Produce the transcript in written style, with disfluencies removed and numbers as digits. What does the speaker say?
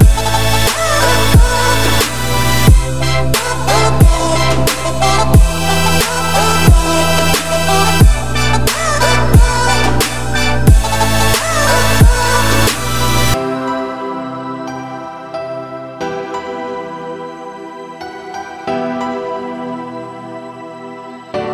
(no speech)